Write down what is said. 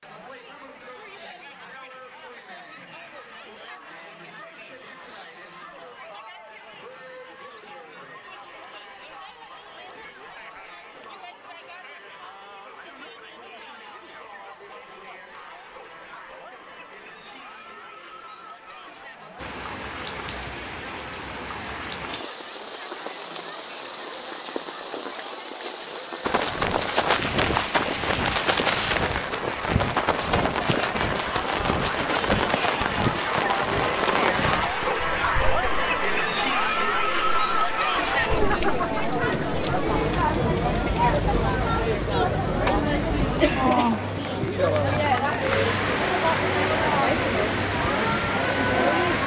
Oh.